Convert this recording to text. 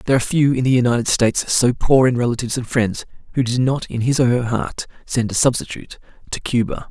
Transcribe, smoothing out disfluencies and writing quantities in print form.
There are few in the United States so poor in relatives and friends who did not, in his or her heart, send a substitute to Cuba.